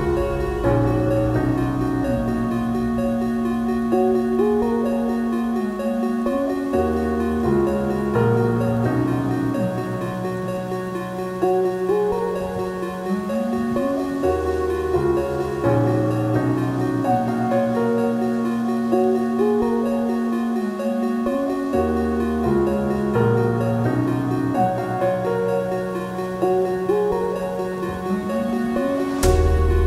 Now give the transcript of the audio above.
(no speech)